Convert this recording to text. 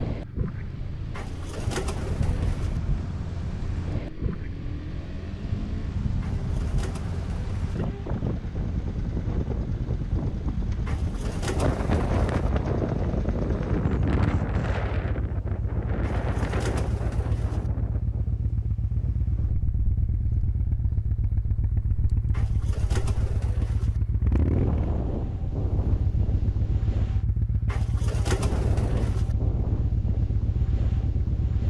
(no speech)